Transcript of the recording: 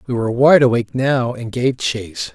We were wide awake now and gave chase.